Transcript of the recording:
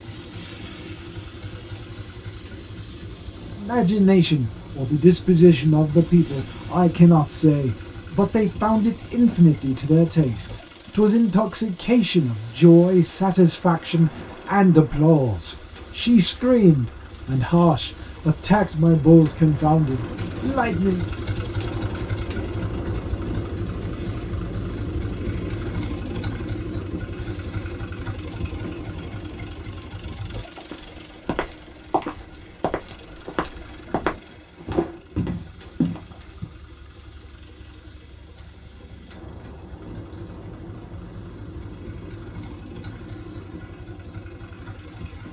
Imagination, or the disposition of the people, I cannot say, but they found it infinitely to their taste. 'Twas intoxication of joy, satisfaction, and applause. She screamed, and harsh, attacked my bulls confounded. Lightning!